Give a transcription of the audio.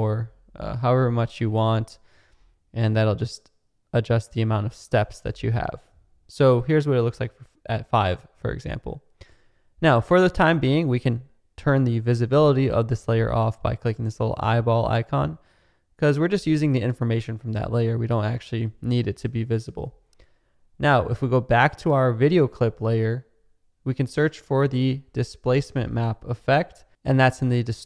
or however much you want, and that'll just adjust the amount of steps that you have. So here's what it looks like at 5, for example. Now, for the time being, we can turn the visibility of this layer off by clicking this little eyeball icon, because we're just using the information from that layer. We don't actually need it to be visible. Now, if we go back to our video clip layer, we can search for the displacement map effect, and that's in the